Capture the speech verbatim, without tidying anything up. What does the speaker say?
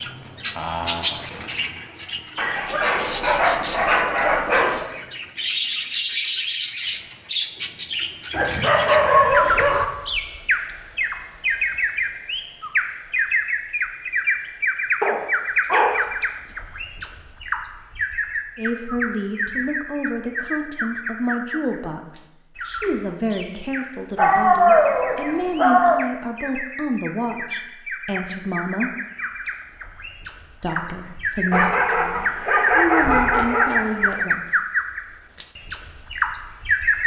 아, Gave her leave to look over the contents of my jewel box. She is a very careful little body, and Mammy and I are both on the watch," answered Mamma. "Doctor," said Mister Troy, "we will lock and follow you at once."